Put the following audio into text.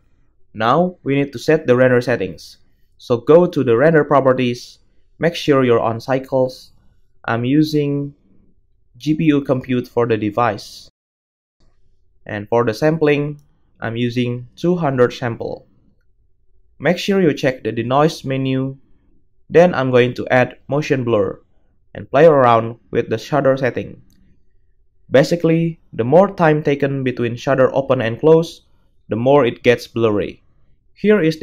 Now we need to set the render settings. So go to the render properties, make sure you're on cycles. I'm using GPU compute for the device. And for the sampling, I'm using 200 sample. Make sure you check the denoise menu. Then I'm going to add motion blur and play around with the shutter setting. Basically, the more time taken between shutter open and close, the more it gets blurry. Here is